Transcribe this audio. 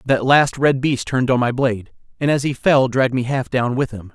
That last red beast turned on my blade, and as he fell dragged me half down with him.